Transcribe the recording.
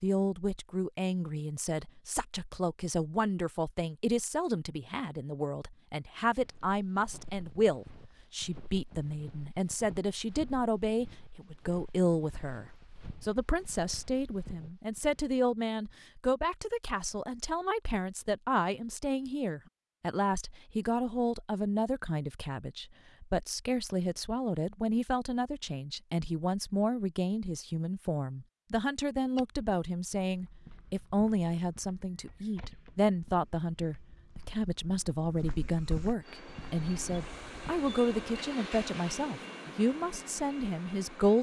The old witch grew angry and said, "Such a cloak is a wonderful thing. It is seldom to be had in the world, and have it I must and will." She beat the maiden and said that if she did not obey, it would go ill with her. So the princess stayed with him and said to the old man, "Go back to the castle and tell my parents that I am staying here." At last he got a hold of another kind of cabbage, but scarcely had swallowed it when he felt another change, and he once more regained his human form. The hunter then looked about him, saying, "If only I had something to eat." Then thought the hunter, "The cabbage must have already begun to work," and he said, "I will go to the kitchen and fetch it myself." "You must send him his gold